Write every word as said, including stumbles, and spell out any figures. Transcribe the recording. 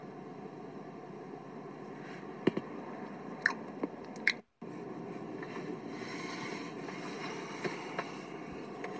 (no speech)